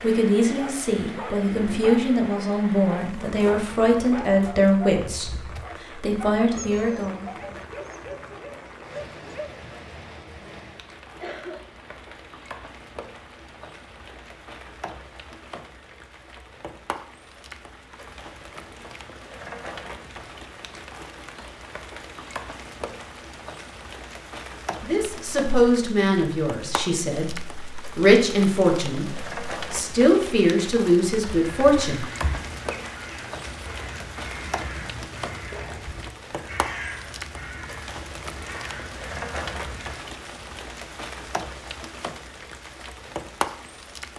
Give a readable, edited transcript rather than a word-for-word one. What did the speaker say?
We could easily see by the confusion that was on board that they were frightened out their wits. They fired here a gun. "This supposed man of yours," she said, "rich in fortune, still fears to lose his good fortune.